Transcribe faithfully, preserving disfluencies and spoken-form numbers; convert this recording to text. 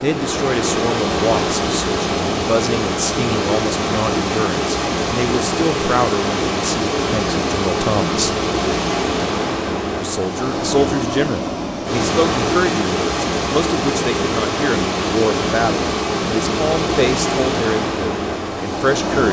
They had destroyed a swarm of wasps, buzzing and stinging almost beyond endurance, and they were still prouder when they received thanks from General Thomas. A soldier, a soldier's general, and he spoke encouraging words, most of which they could not hear amid the roar of the battle, but his calm face told their import, and fresh courage